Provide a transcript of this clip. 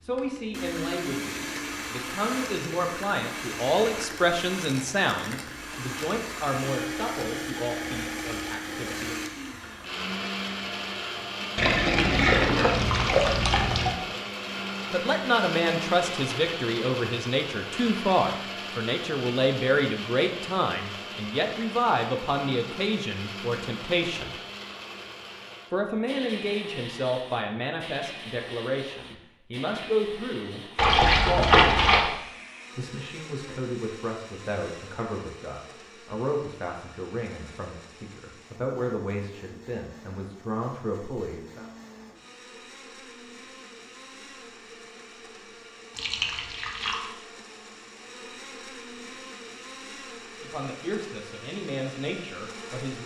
So we see in languages, the tongue is more pliant to all expressions and sounds, the joints are more supple to all feats of activity. But let not a man trust his victory over his nature too far, for nature will lay buried a great time, and yet revive upon the occasion or temptation. For if a man engage himself by a manifest declaration, he must go through all. This machine was coated with rust without and covered with dust. A rope was fastened to a ring in front of the speaker, about where the waist should have been, and was drawn through a pulley. Upon the fierceness of any man's nature, or his